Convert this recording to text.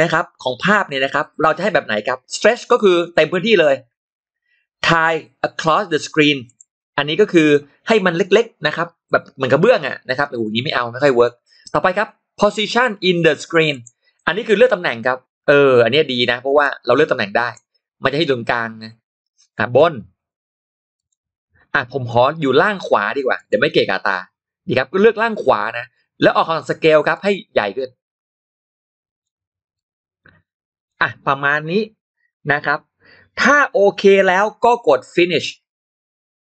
นะครับของภาพเนี่ยนะครับเราจะให้แบบไหนครับ stretch ก็คือเต็มพื้นที่เลย tie across the screen อันนี้ก็คือให้มันเล็กๆนะครับแบบเหมือนกระเบื้องอ่ะนะครับแต่อย่างนี้ไม่เอาไม่ค่อยเวิร์กต่อไปครับ position in the screen อันนี้คือเลือกตำแหน่งครับอันนี้ดีนะเพราะว่าเราเลือกตำแหน่งได้มันจะให้ตรงกลางนะบนผมขออยู่ล่างขวาดีกว่าเดี๋ยวไม่เกะกะตาดีครับก็เลือกล่างขวานะแล้วออกคำสั่งสเกลครับให้ใหญ่ขึ้นประมาณนี้นะครับถ้าโอเคแล้วก็กด finish